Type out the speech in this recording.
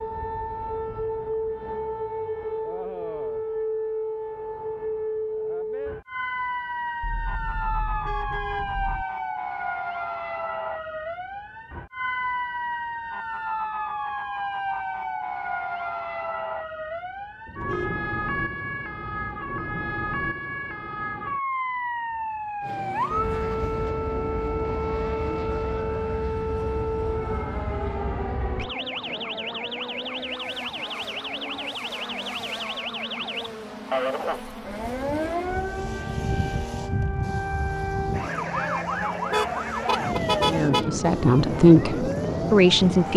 He sat down to think. Operations and